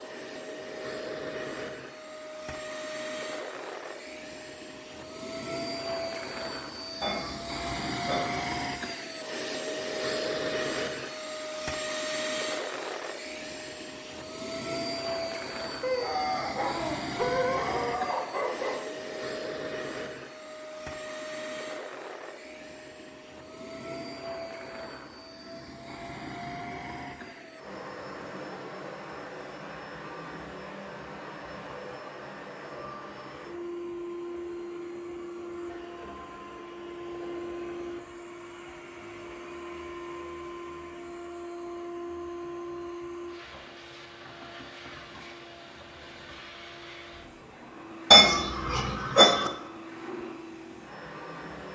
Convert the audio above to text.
(no speech)